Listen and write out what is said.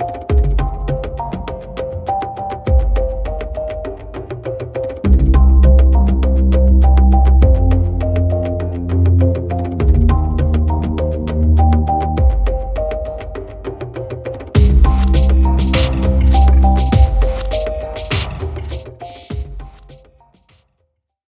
(no speech)